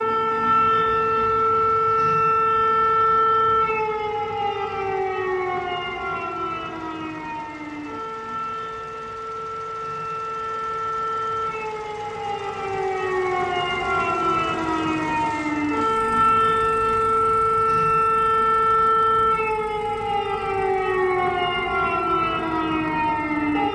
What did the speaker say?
(no speech)